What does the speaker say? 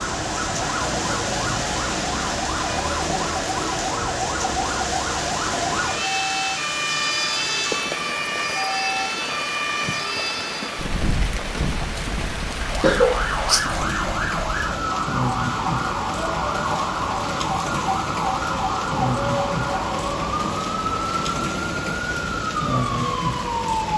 (no speech)